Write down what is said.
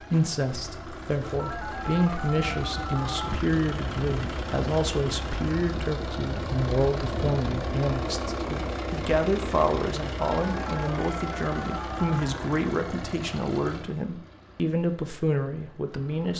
Incest, therefore, being pernicious in a superior degree, has also a superior turpitude and moral deformity annexed to it. He gathered followers in Holland and the north of Germany, whom his great reputation allured to him, even to buffoonery with the meanest